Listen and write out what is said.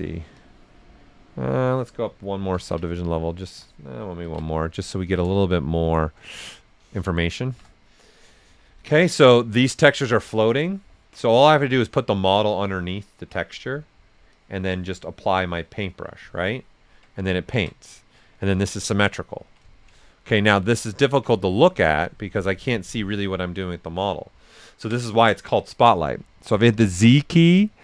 see. Let's go up one more subdivision level. Just maybe one more, just so we get a little bit more information. Okay, so these textures are floating. So all I have to do is put the model underneath the texture and then just apply my paintbrush, right? And then it paints. And then this is symmetrical. Okay, now this is difficult to look at because I can't see really what I'm doing with the model. So this is why it's called Spotlight. So if I hit the Z key